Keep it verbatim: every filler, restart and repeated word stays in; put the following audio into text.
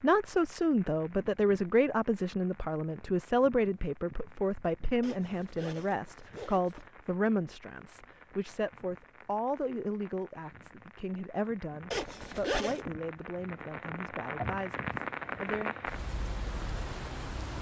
Not so soon, though, but that there was a great opposition in the Parliament to a celebrated paper put forth by Pym and Hampden and the rest, called the Remonstrance, which set forth all the illegal acts that the king had ever done, but politely laid the blame of them on his bad advisers. A very